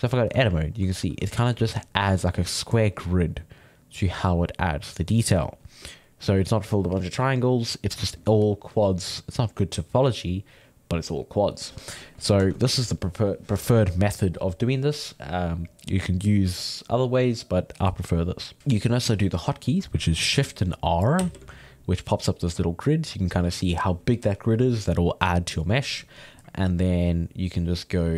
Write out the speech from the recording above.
So if I go to edit mode, you can see it kind of just adds like a square grid to how it adds the detail. So it's not filled with a bunch of triangles, it's just all quads. It's not good topology, but it's all quads. So this is the preferred method of doing this. You can use other ways, but I prefer this. You can also do the hotkeys, which is Shift and R, which pops up this little grid. So you can kind of see how big that grid is that will add to your mesh. And then you can just go